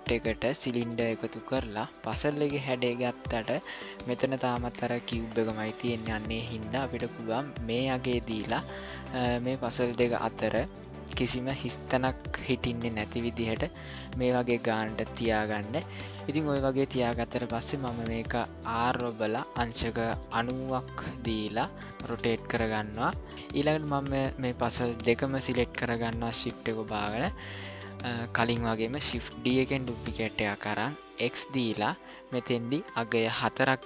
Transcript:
එකට සිලින්ඩර් එකතු කරලා පසල් එකේ හැඩය ගත්තට මෙතන තාමත් අර කියුබ් එකමයි තියෙන්නේ. අන්නේ හින්දා අපිට පුළුවන් මේ අගේ දීලා මේ පසල් දෙක අතර කිසිම හිස්තනක් හිටින්නේ නැති විදිහට මේ වගේ ගානට තියාගන්න. ඉතින් ওই වගේ තියාගත්තට පස්සේ මම මේක ආරොබලා අංශක 90ක් දීලා රොටේට් කරගන්නවා. ඊළඟට මම මේ පසල් දෙකම සිලෙක්ට් කරගන්නවා shift එක ඔබාගෙන. කලින් වගේම shift D එකෙන් ඩුප්ලිකේට් එකක් අරන් X දීලා මෙතෙන්දි අගය 4ක්